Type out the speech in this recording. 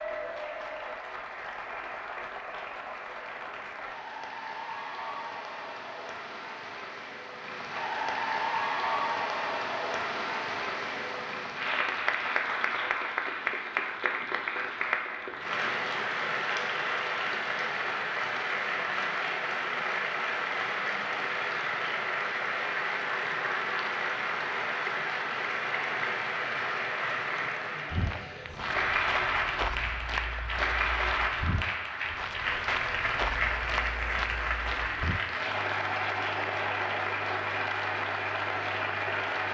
(no speech)